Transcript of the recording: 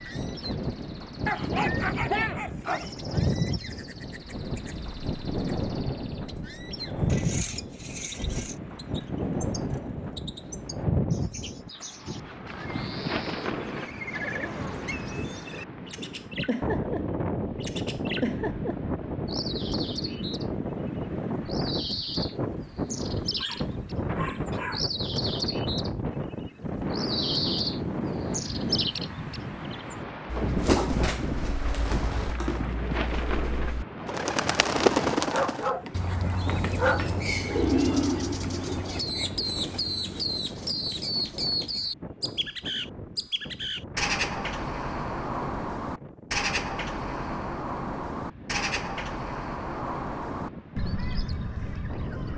(no speech)